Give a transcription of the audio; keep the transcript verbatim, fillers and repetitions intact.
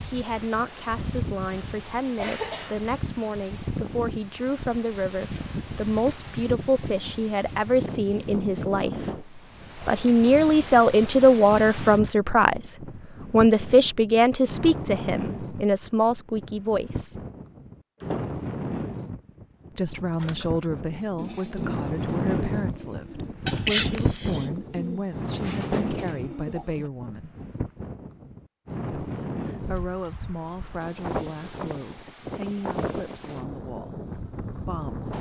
He had not cast his line for ten minutes the next morning before he drew from the river the most beautiful fish he had ever seen in his life. But he nearly fell into the water from surprise, when the fish began to speak to him in a small squeaky voice. Just round the shoulder of the hill was the cottage where her parents lived, where she was born and whence she had been carried by the beggar woman. A row of small, fragile glass globes hanging on clips along the wall. Bombs